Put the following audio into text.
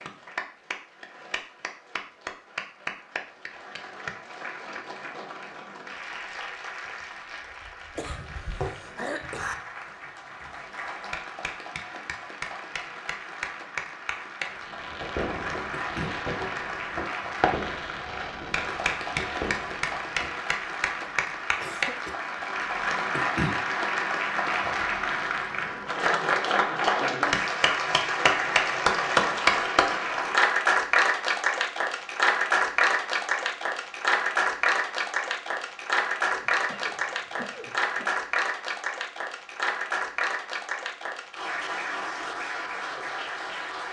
(no speech)